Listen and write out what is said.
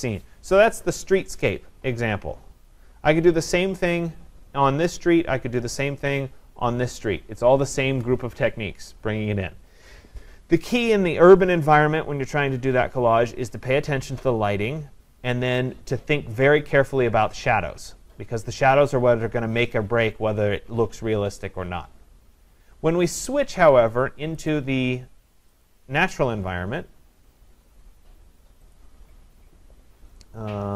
scene. So that's the streetscape example. I could do the same thing on this street. I could do the same thing on this street. It's all the same group of techniques, bringing it in. The key in the urban environment when you're trying to do that collage is to pay attention to the lighting and then to think very carefully about the shadows, because the shadows are what are going to make or break whether it looks realistic or not. When we switch, however, into the natural environment,